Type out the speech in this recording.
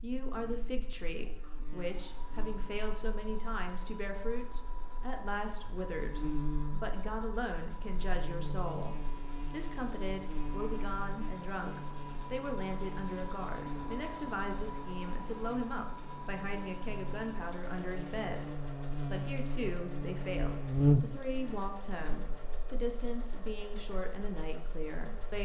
You are the fig tree, which, having failed so many times to bear fruit, at last withered. But God alone can judge your soul. Discomfited, woebegone, and drunk, they were landed under a guard. They next devised a scheme to blow him up by hiding a keg of gunpowder under his bed. But here, too, they failed. The three walked home, the distance being short and the night clear.